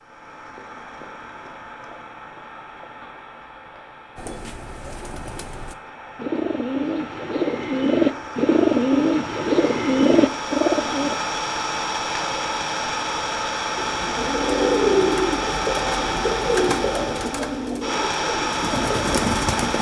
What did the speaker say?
(no speech)